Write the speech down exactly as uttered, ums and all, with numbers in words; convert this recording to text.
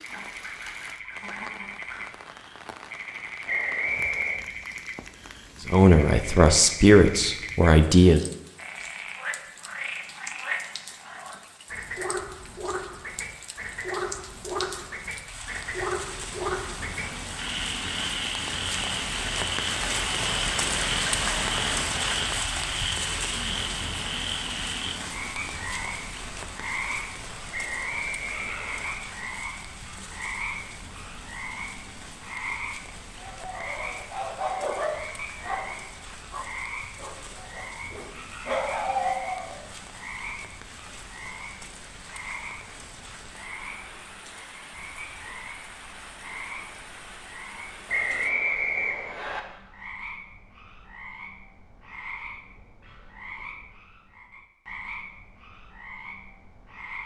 As owner, I thrust spirits or ideas.